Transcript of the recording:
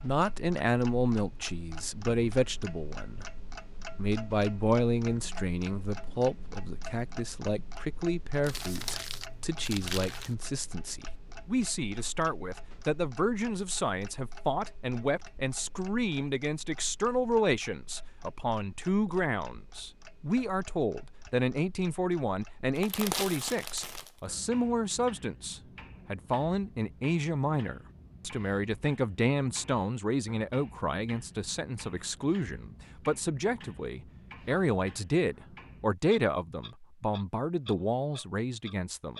Not an animal milk cheese, but a vegetable one, made by boiling and straining the pulp of the cactus-like prickly pear fruits to cheese-like consistency. We see, to start with, that the virgins of science have fought and wept and screamed against external relations upon 2 grounds. We are told that in 1841 and 1846, a similar substance had fallen in Asia Minor. It's customary to think of damned stones raising an outcry against a sentence of exclusion, but subjectively, Aerolites did, or data of them, bombarded the walls raised against them.